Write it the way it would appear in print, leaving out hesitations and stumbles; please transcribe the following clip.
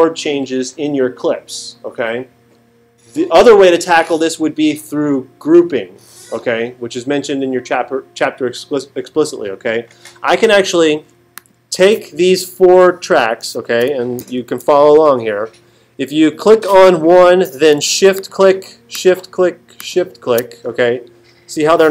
changes in your clips, okay? The other way to tackle this would be through grouping, okay, which is mentioned in your chapter explicitly, okay? I can actually take these 4 tracks, okay, and you can follow along here. If you click on one, then shift click, shift click, shift click, okay? See how they're